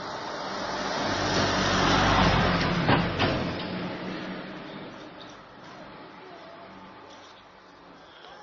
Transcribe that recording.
(no speech)